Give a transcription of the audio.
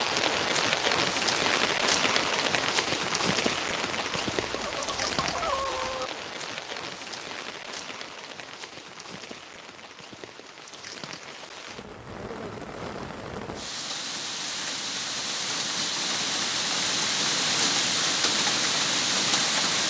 (no speech)